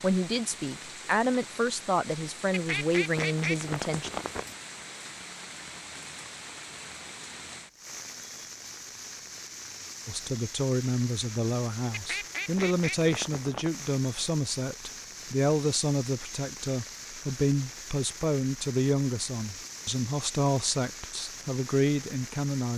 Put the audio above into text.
When he did speak, Adam at first thought that his friend was wavering in his intention. To the Tory members of the Lower House. In the limitation of the Dukedom of Somerset, the elder son of the Protector had been postponed to the younger son. Some hostile sects have agreed in canonising